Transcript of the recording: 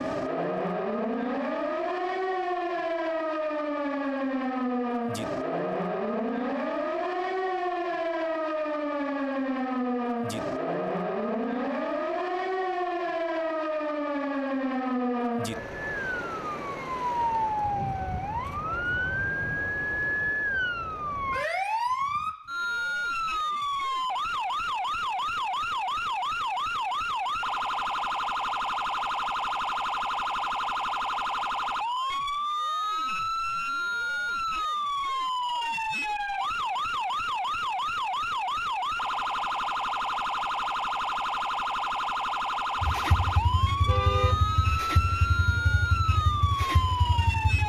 (no speech)